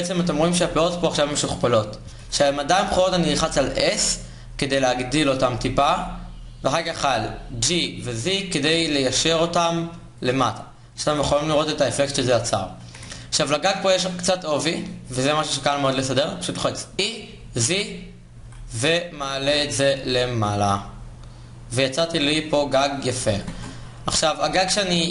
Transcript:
בעצם אתם רואים שהפאות פה עכשיו משוכפלות. שהמדע המכורות אני נלחץ על S כדי להגדיל אותם טיפה, ואחר כך על G ו-Z כדי ליישר אותם למטה. שאתם יכולים לראות את האפקט שזה יצר. עכשיו לגג פה יש קצת עובי, וזה משהו שקל מאוד לסדר. פשוט לוחץ E, Z, ומעלה את זה למעלה. ויצאתי לי פה גג יפה. עכשיו הגג שאני